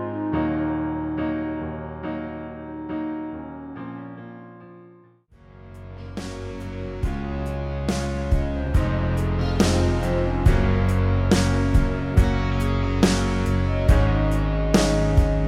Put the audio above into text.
(no speech)